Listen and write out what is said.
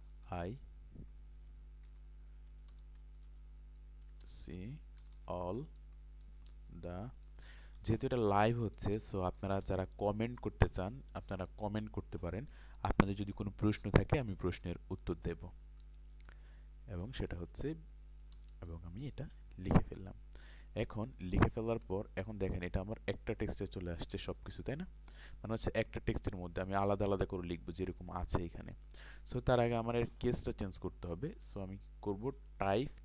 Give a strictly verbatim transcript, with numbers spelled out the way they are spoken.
I see all the যেহেতু এটা live হচ্ছে সো আপনারা যারা কমেন্ট করতে চান আপনারা কমেন্ট করতে পারেন আপনাদের যদি কোনো প্রশ্ন থাকে আমি প্রশ্নের উত্তর দেব এবং সেটা হচ্ছে এবং আমি এটা লিখে ফেললাম এখন লিখে ফেলার পর এখন দেখেন এটা আমার একটা টেক্সটে চলে আসছে সবকিছু তাই না মানে হচ্ছে একটা টেক্সটের মধ্যে আমি আলাদা আলাদা করে লিখব যেরকম আছে এখানে সো তার আগে আমার এর কেসটা চেঞ্জ করতে হবে সো আমি করব টাইপ